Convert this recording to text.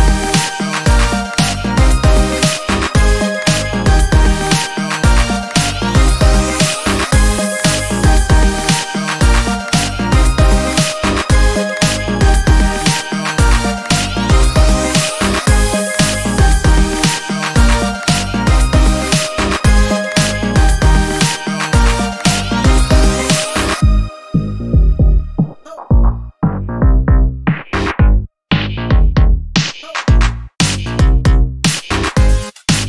(no speech)